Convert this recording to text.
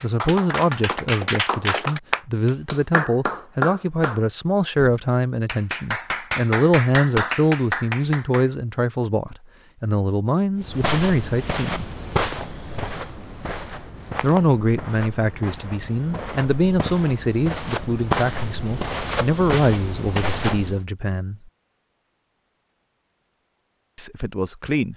The supposed object of the expedition, the visit to the temple, has occupied but a small share of time and attention, and the little hands are filled with the amusing toys and trifles bought, and the little minds with the merry sights seen. There are no great manufactories to be seen, and the bane of so many cities, the polluting factory smoke, never rises over the cities of Japan. If it was clean.